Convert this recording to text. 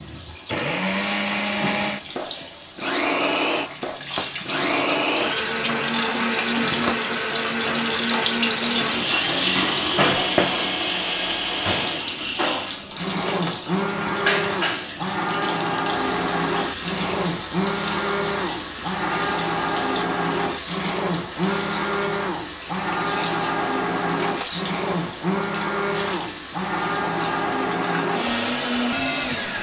(no speech)